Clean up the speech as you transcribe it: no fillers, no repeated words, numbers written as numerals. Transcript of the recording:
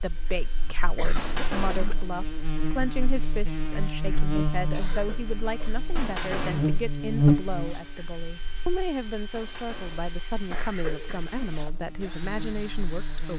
The big coward, muttered Bluff, clenching his fists and shaking his head as though he would like nothing better than to get in a blow at the bully, who may have been so startled by the sudden coming of some animal that his imagination worked overtime.